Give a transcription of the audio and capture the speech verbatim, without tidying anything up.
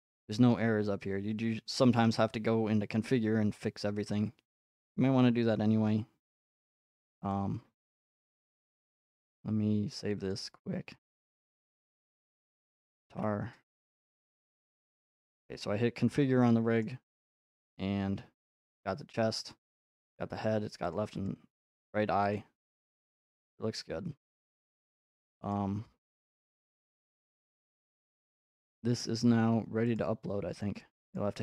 There's no errors up here. You do sometimes have to go into configure and fix everything. You might want to do that anyway. Um, let me save this quick. Tar. Okay, so I hit configure on the rig and got the chest, got the head, it's got left and right eye. It looks good. Um, this is now ready to upload, I think. You'll have to